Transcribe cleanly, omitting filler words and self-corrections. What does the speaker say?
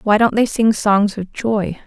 Why don't they sing songs of joy?